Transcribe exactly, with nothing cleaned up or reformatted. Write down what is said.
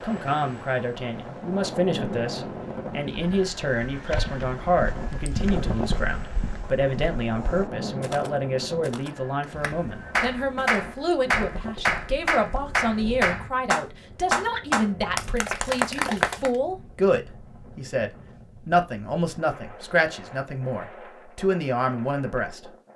Come, come, cried D'Artagnan. We must finish with this. And in his turn he pressed Mordaunt hard, who continued to lose ground, but evidently on purpose and without letting his sword leave the line for a moment. Then her mother flew into a passion, gave her a box on the ear, and cried out, "Does not even that prince please you, you fool?" "Good," he said. "Nothing, almost nothing. Scratches, nothing more. Two in the arm and one in the breast."